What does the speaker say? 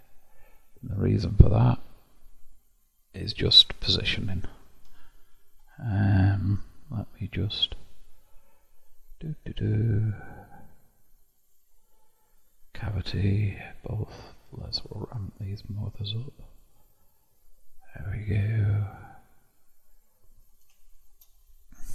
The reason for that is just positioning. Let me just cavity both. Let's ramp these motors up. There we go.